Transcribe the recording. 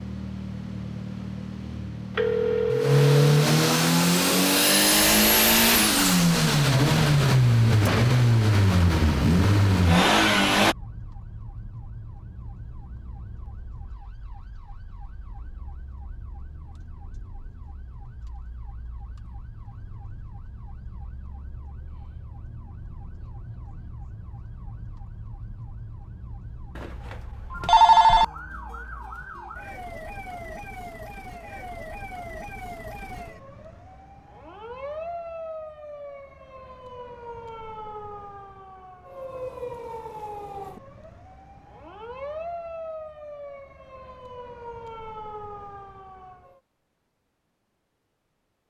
(no speech)